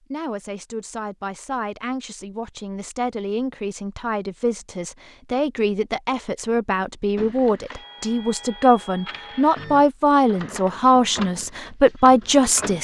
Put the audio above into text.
Now, as they stood side by side, anxiously watching the steadily increasing tide of visitors, they agreed that their efforts were about to be rewarded. He was to govern, not by violence or harshness, but by justice.